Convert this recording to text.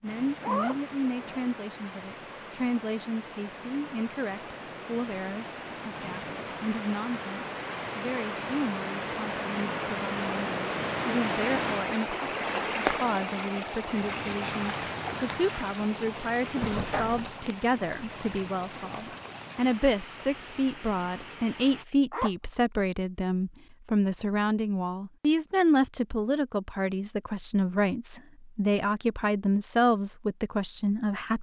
Men immediately make translations of it, translations hasty, incorrect, full of errors, of gaps, and of nonsense, very few minds comprehend the divine language. It is therefore impossible to pause over these pretended solutions. The two problems require to be solved together to be well solved. An abyss 6 feet broad and 8 feet deep separated them from the surrounding wall. These men left to political parties the question of rights. They occupied themselves with the question of happiness.